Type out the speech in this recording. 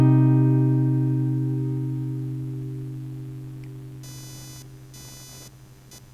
(no speech)